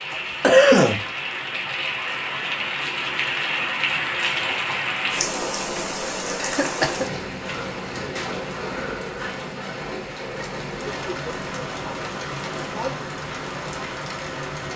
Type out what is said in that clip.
(no speech)